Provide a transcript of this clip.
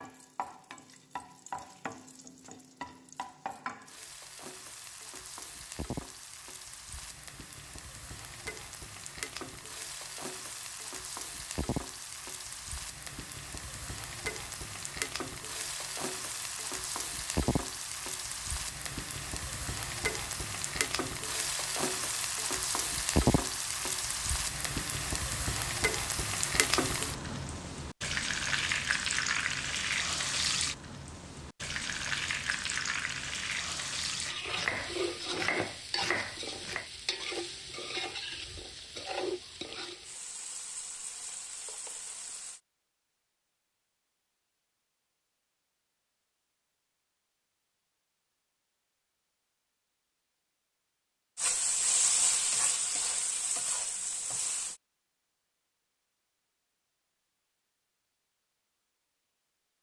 (no speech)